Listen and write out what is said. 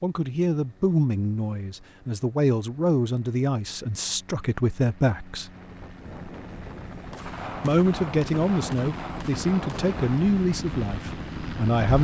One could hear the booming noise as the whales rose under the ice and struck it with their backs. Moment of getting on the snow, they seemed to take a new lease of life, and I haven't